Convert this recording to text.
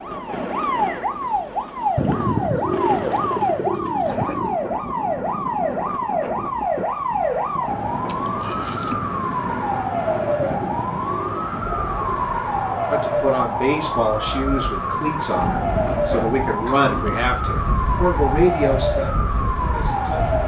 But to put on baseball shoes with cleats on them so that we can run if we have to. Portable radio set, which will put us in touch with